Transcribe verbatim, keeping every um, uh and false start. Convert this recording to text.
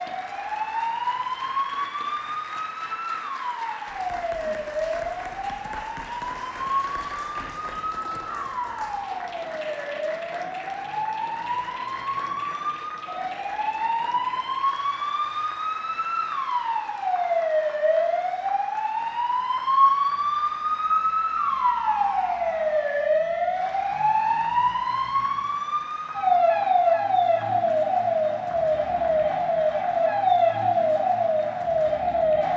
(no speech)